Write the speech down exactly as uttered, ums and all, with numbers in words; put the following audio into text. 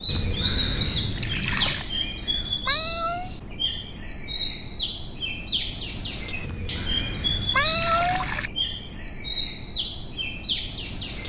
(no speech)